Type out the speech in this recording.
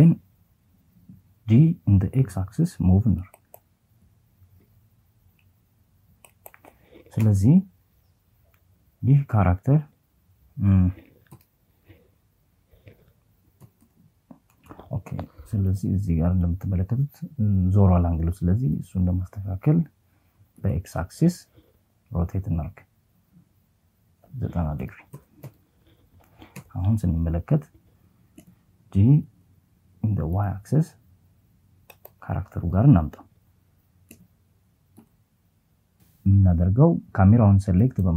then G in the x-axis move نر ስለዚህ ይህ ካራክተር ኦኬ ስለዚህ እዚህ ጋር እንደምትመለከቱት ዞሯል አንግሉ ስለዚህ እሱን ለማስተካከል በኤክስ አክሲስ ሮቴት እናርግ 90 ዲግሪ አሁን ስንመለከት G in the y axis ካራክተሩ ጋር እናምጣው እናደርገው ካሜራውን ሴሌክት